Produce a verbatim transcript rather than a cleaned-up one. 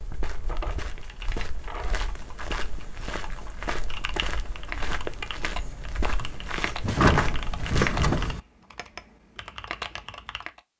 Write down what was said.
(no speech)